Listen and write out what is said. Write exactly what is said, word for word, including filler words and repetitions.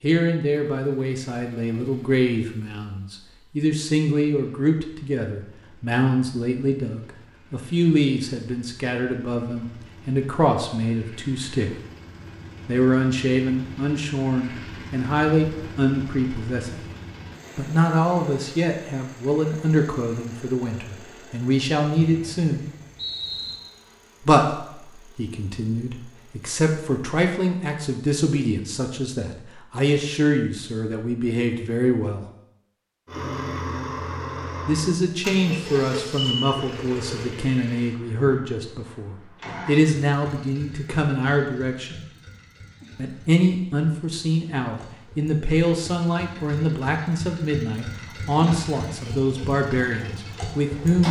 Here and there by the wayside lay little grave mounds, either singly or grouped together, mounds lately dug. A few leaves had been scattered above them, and a cross made of two sticks. They were unshaven, unshorn, and highly unprepossessing. But not all of us yet have woolen underclothing for the winter, and we shall need it soon. But, he continued, except for trifling acts of disobedience such as that, I assure you, sir, that we behaved very well. This is a change for us from the muffled voice of the cannonade we heard just before. It is now beginning to come in our direction. At any unforeseen hour, in the pale sunlight or in the blackness of midnight, onslaughts of those barbarians with whom